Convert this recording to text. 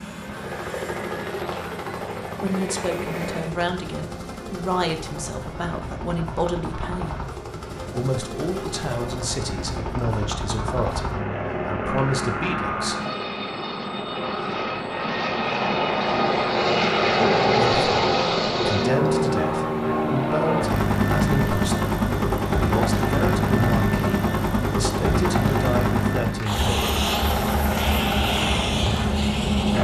When he had spoken and turned round again, he writhed himself about like one in bodily pain. Almost all the towns and cities acknowledged his authority and promised obedience. Condemned to death, and burned as an impostor, he lost the veritable monarchy, stated to have died in 1340.